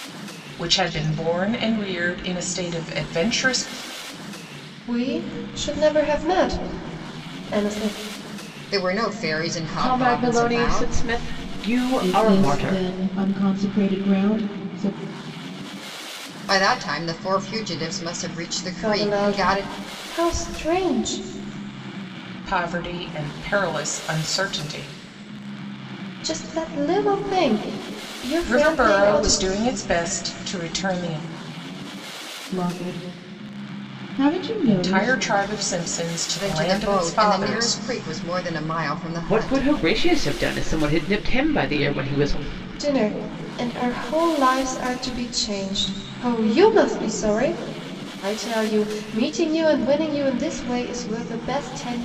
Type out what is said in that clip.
which had been born and reared in a state of adventurous... We should never have met. Anything. There were no fairies and hobgoblins about. Comrade Maloney, said Smith, you are a martyr. Then unconsecrated ground? So... By that time, the 4 fugitives must have reached the creek and got it. How strange. Poverty and perilous uncertainty. Just that little thing. Riverboro was doing its best to return the entire tribe of Simpsons to the land of its fathers. And the nearest creek was more than a mile from the hut. What would Horatius have done if someone had nipped him by the ear when he was... Dinner, and our whole lives are to be changed. Oh, you must be sorry. I tell you, meeting you and winning you in this way is worth the best 10